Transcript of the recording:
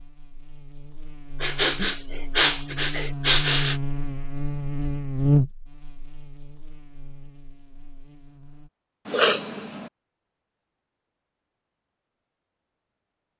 (no speech)